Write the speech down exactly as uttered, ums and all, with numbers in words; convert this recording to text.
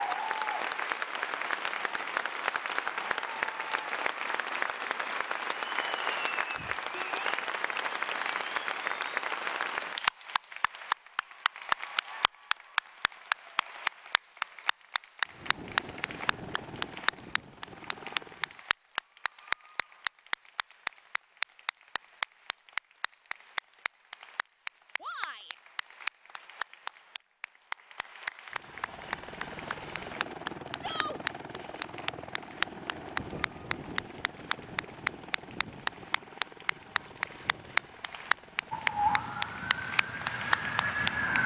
(no speech)